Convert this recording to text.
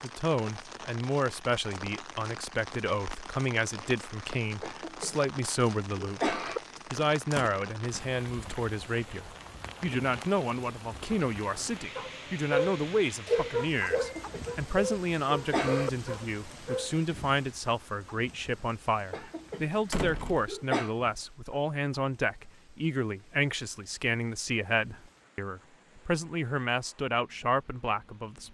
The tone, and more especially the unexpected oath, coming as it did from Cain, slightly sobered Leloup. His eyes narrowed, and his hand moved toward his rapier. You do not know on what volcano you are sitting. You do not know the ways of buccaneers. And presently an object loomed into view, which soon defined itself for a great ship on fire. They held to their course, nevertheless, with all hands on deck, eagerly, anxiously scanning the sea ahead. Presently her mast stood out sharp and black above the